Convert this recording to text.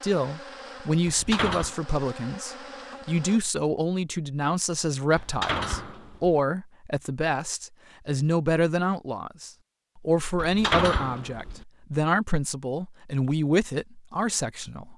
Still, when you speak of us Republicans, you do so only to denounce us as reptiles, or, at the best, as no better than outlaws, or for any other object than our principle, and we with it, are sectional.